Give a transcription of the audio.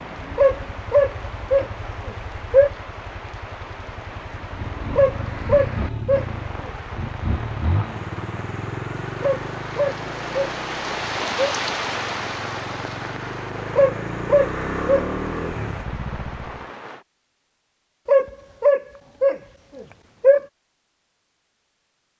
(no speech)